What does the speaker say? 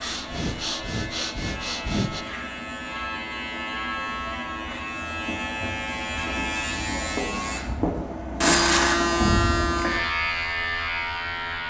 (no speech)